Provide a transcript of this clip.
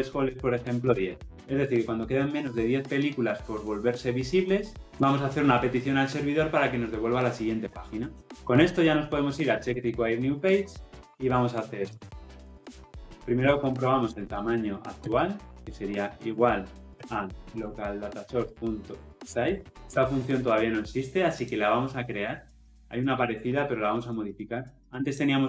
Hall es, por ejemplo, 10. Es decir, que cuando quedan menos de 10 películas por volverse visibles, vamos a hacer una petición al servidor para que nos devuelva a la siguiente página. Con esto ya nos podemos ir a Check Require New Page y vamos a hacer esto. Primero comprobamos el tamaño actual, que sería igual a localdatasource.size. Esta función todavía no existe, así que la vamos a crear. Hay una parecida, pero la vamos a modificar. Antes teníamos